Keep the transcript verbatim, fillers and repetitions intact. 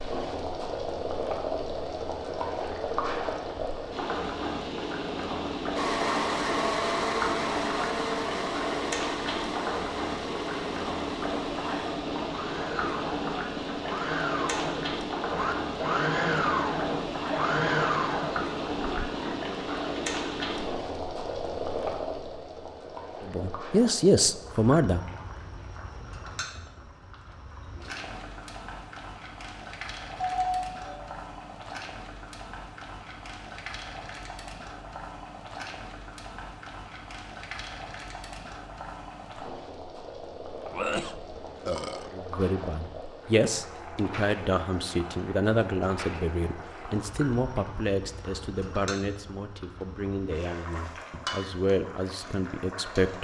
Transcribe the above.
Yes, yes, pomada. Very bad. Yes, inquired Durham, sitting with another glance at Beryl, and still more perplexed as to the baronet's motive for bringing the young man, as well as can be expected.